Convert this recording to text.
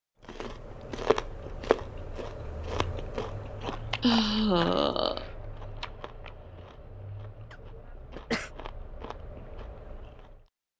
(no speech)